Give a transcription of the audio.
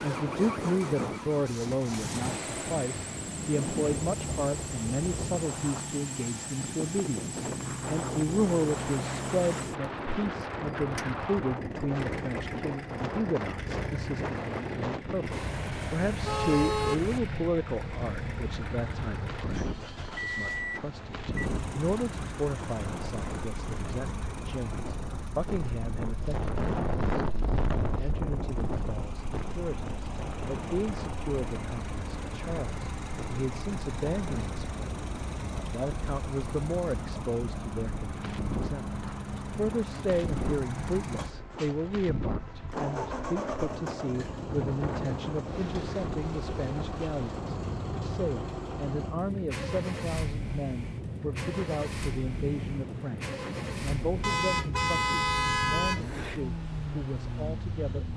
As the Duke knew that authority alone would not suffice, he employed much art and many subtleties to engage them to obedience, and a rumor which was spread that peace had been concluded between the French king and the Huguenots assisted them in his purpose. Perhaps, too, a little political art, which at that time was practiced with much prestige. In order to fortify himself against the resentment of James, Buckingham had effectively entered into the cause of the Puritans, but being secure of the confidence of Charles, he had since abandoned this plan. On that account was the more exposed to their continued resentment. Further staying and appearing fruitless, they were re-embarked, and the fleet put to sea with an intention of intercepting the Spanish galleons, which sailed, and an army of 7,000 men were fitted out for the invasion of France, and both of them instructed to command the Duke, who was altogether